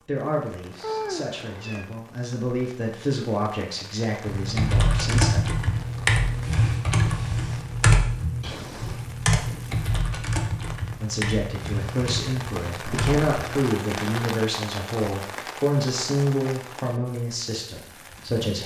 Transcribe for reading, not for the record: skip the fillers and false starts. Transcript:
There are beliefs, such for example, as the belief that physical objects exactly resemble our sense spectrum. When subjected to a close inquiry, we cannot prove that the universe as a whole forms a single harmonious system, such as